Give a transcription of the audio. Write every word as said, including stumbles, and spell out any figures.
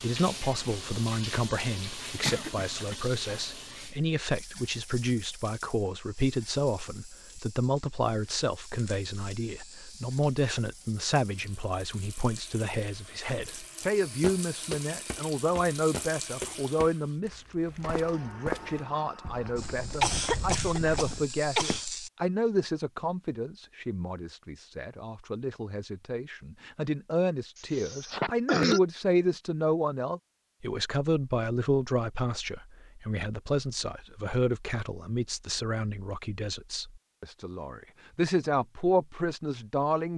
It is not possible for the mind to comprehend, except by a slow process, any effect which is produced by a cause repeated so often that the multiplier itself conveys an idea, not more definite than the savage implies when he points to the hairs of his head. Say of you, Miss Manette, and although I know better, although in the mystery of my own wretched heart I know better, I shall never forget it. I know this is a confidence, she modestly said, after a little hesitation, and in earnest tears. I knew you would say this to no one else. It was covered by a little dry pasture, and we had the pleasant sight of a herd of cattle amidst the surrounding rocky deserts. Mister Lorry, this is our poor prisoner's darling